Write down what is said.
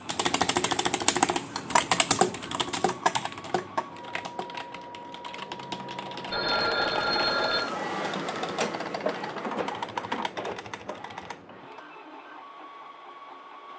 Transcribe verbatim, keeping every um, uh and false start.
(no speech)